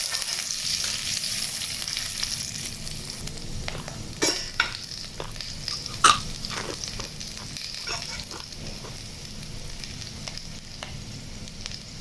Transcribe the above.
(no speech)